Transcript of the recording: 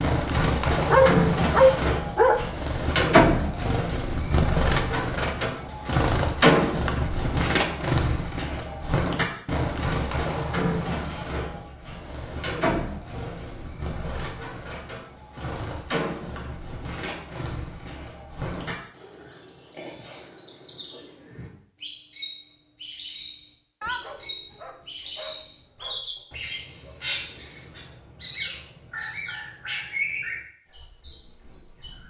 (no speech)